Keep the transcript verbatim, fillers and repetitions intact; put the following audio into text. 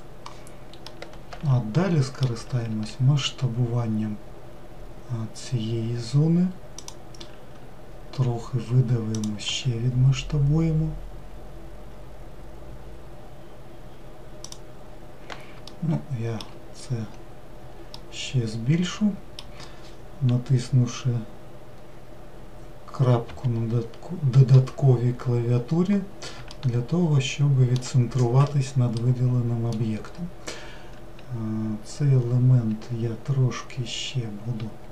А далі скористаємось масштабуванням цієї зони. Трохи видавимо, ще відмасштабуємо. Ну, я це ще збільшу, натиснувши крапку на додатковій клавіатурі для того, щоб відцентруватись над виділеним об'єктом. Цей елемент я трошки ще буду